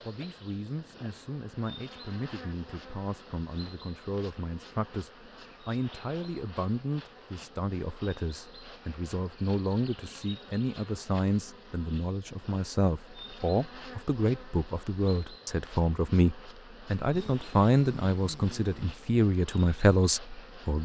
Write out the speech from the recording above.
For these reasons, as soon as my age permitted me to pass from under the control of my instructors, I entirely abandoned the study of letters and resolved no longer to seek any other science than the knowledge of myself, or of the great book of the world had formed of me, and I did not find that I was considered inferior to my fellows,